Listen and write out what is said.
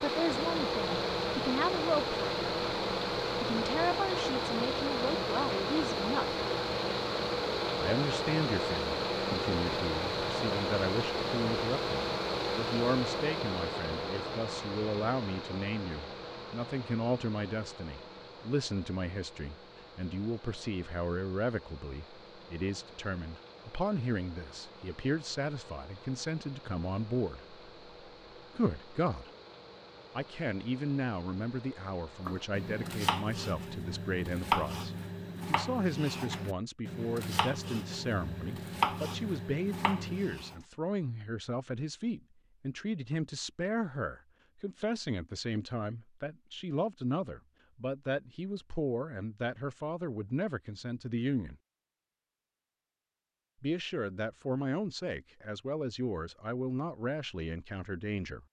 But there's one thing. You can have a rope for it. You can tear up our sheets and make your rope ladder easy enough. I understand your feeling, continued he, perceiving that I wished to interrupt him. But you are mistaken, my friend, if thus you will allow me to name you. Nothing can alter my destiny. Listen to my history, and you will perceive how irrevocably it is determined. Upon hearing this, he appeared satisfied and consented to come on board. Good God! I can even now remember the hour from which I dedicated myself to this great enterprise. He saw his mistress once before the destined ceremony, but she was bathed in tears and throwing herself at his feet, entreated him to spare her, confessing at the same time that she loved another, but that he was poor and that her father would never consent to the union. Be assured that for my own sake, as well as yours, I will not rashly encounter danger.